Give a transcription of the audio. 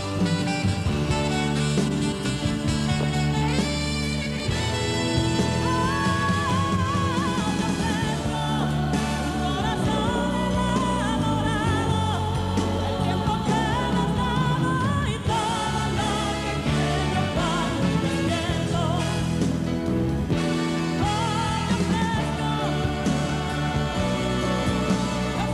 (no speech)